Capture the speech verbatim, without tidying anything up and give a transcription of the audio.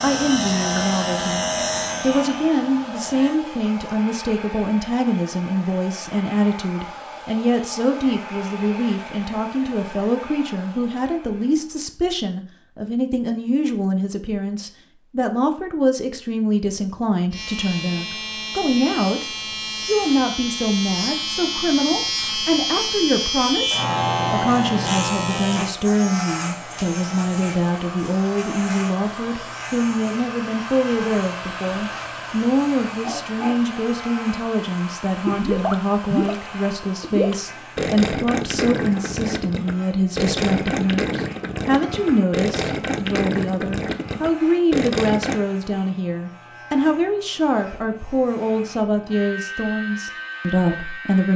I envy you the novelty." There was again the same faint unmistakable antagonism in voice and attitude, and yet so deep was the relief in talking to a fellow creature who hadn't the least suspicion of anything unusual in his appearance, that Lawford was extremely disinclined to turn back. "Going out? You will not be so mad, so criminal? And after your promise?" A consciousness had begun to stir in him that was neither that of the old easy Lawford, whom he had never been fully aware of before, nor of this strange ghostly intelligence that haunted the hawk-like, restless face, and plucked so insistently at his distracted nerves. "Haven't you noticed," drawled the other, "how green the grass grows down here? And how very sharp are poor old Sabathier's thorns?" And the